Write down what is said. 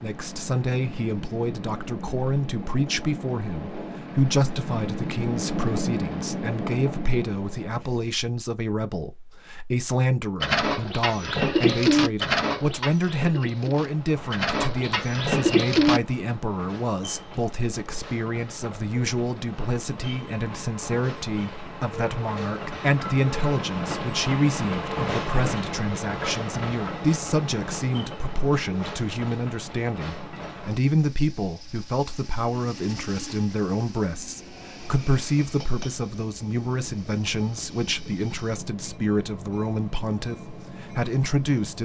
Next Sunday, he employed Dr. Corrin to preach before him, who justified the king's proceedings and gave Peto the appellations of a rebel, a slanderer, a dog, and a traitor. What rendered Henry more indifferent to the advances made by the emperor was both his experience of the usual duplicity and insincerity of that monarch, and the intelligence which he received of the present transactions in Europe. These subjects seemed proportioned to human understanding, and even the people, who felt the power of interest in their own breasts, could perceive the purpose of those numerous inventions which the interested spirit of the Roman pontiff had introduced